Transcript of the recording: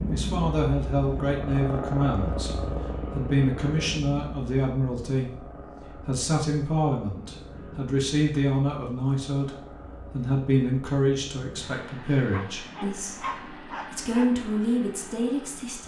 His father had held great naval commands, had been a commissioner of the Admiralty, had sat in Parliament, had received the honour of knighthood, and had been encouraged to expect a peerage. It's going to relieve its daily existence.